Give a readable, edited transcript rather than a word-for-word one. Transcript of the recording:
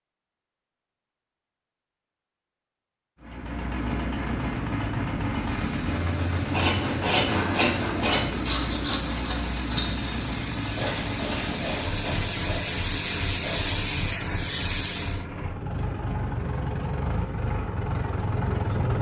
(no speech)